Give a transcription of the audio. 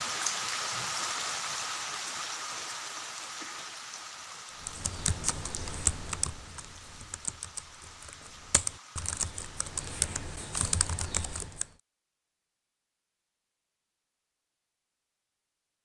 (no speech)